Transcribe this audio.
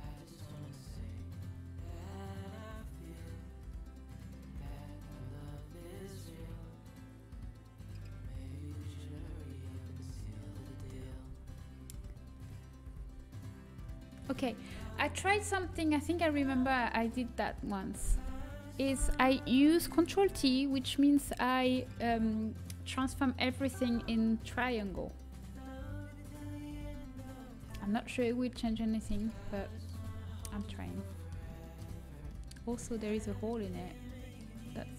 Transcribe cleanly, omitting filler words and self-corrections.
I just wanna say that I feel that love is real. Maybe we should hurry up and seal the deal. Okay, I tried something, I think I remember I did that once. Is I use Ctrl-T, which means I transform everything in triangle. I'm not sure it will change anything, but I'm trying. Also, there is a hole in it. That's